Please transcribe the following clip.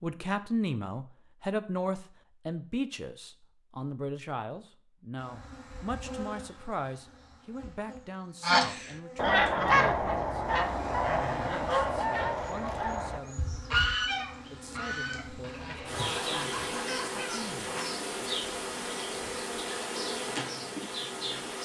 Would Captain Nemo head up north and beach us on the British Isles? No. Much to my surprise, he went back down south and returned to the Philippines. 127. It's cited in the port